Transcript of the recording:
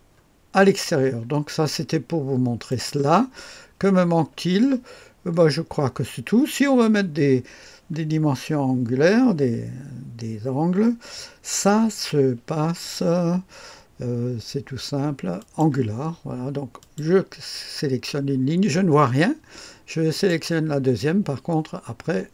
à l'extérieur. Donc ça, c'était pour vous montrer cela. Que me manque-t-il? Je crois que c'est tout. Si on veut mettre des dimensions angulaires, des angles, ça se passe, c'est tout simple, Angular. Voilà, donc je sélectionne une ligne, je ne vois rien. Je sélectionne la deuxième, par contre, après,